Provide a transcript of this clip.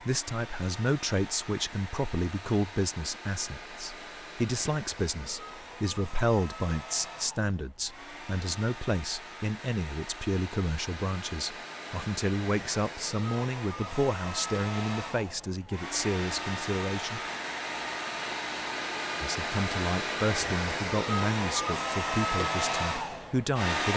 This type has no traits which can properly be called business assets. He dislikes business, is repelled by its standards, and has no place in any of its purely commercial branches. Not until he wakes up some morning with the poorhouse staring him in the face does he give it serious consideration. This had come to light firstly in the forgotten manuscripts of people of this type, who died